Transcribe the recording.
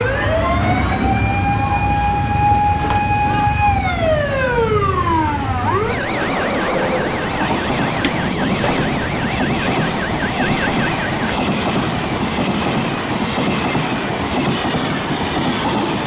(no speech)